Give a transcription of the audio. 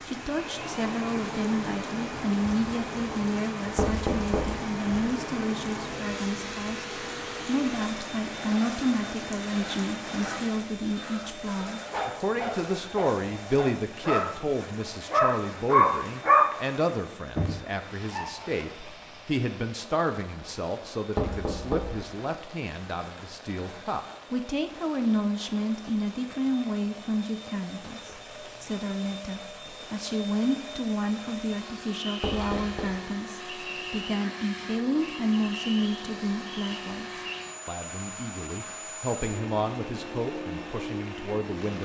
She touched several of them lightly, and immediately the air was saturated with a most delicious fragrance caused, no doubt, by an automatic arrangement concealed within each flower. According to the story Billy the Kid told Mrs. Charlie Bowdre and other friends after his escape, he had been starving himself so that he could slip his left hand out of the steel cup. "We take our nourishment in a different way from you cannibals," said Arletta, as she went to one of the artificial flower gardens, began inhaling, and motioned me to do likewise. Gladwin eagerly, helping him on with his coat and pushing him toward the window